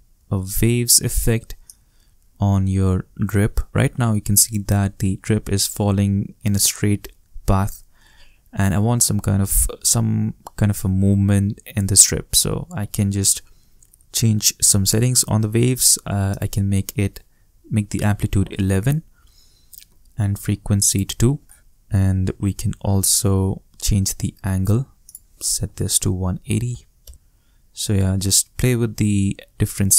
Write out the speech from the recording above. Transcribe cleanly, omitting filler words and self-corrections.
a waves effect on your drip. Right now you can see that the drip is falling in a straight path, and I want some kind of a movement in the strip. So I can just change some settings on the waves. I can make the amplitude 11 and frequency to 2, and we can also change the angle, set this to 180. So yeah, just play with the different